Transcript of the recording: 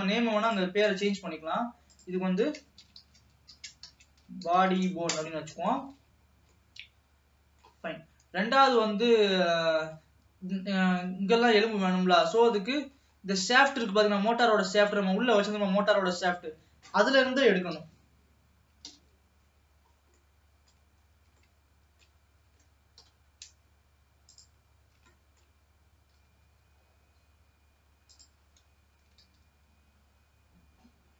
Name வேணா அந்த பேரை சேஞ்ச் பண்ணிக்கலாம். இதுக்கு வந்து பாடி போன் அப்படின்னு வச்சுக்குவோம். ஃபைன். ரெண்டாவது வந்து இங்கெல்லாம் எலும்பு வேணும்ல, ஸோ அதுக்கு இந்த ஷாஃப்ட் இருக்கு பாத்தீங்கன்னா, மோட்டாரோட ஷாஃப்ட் நம்ம உள்ள வச்சிருந்தோம், மோட்டாரோட ஷாஃப்ட் அதுல இருந்து எடுக்கணும்.